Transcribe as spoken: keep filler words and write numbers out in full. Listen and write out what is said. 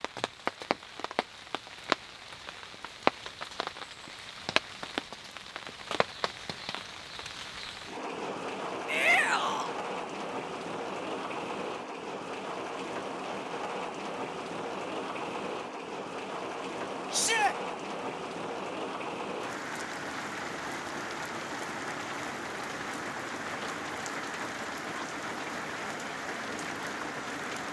(no speech)